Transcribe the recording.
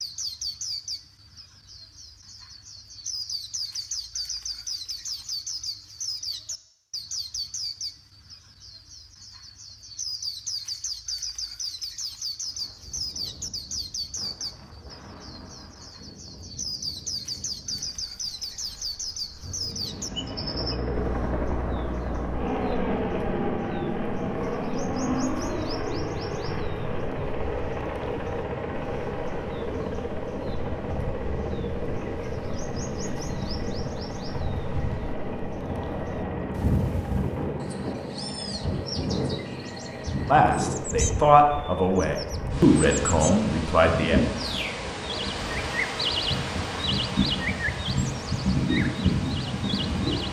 Last, they thought of a way. "Ooh, Redcomb," replied the elf.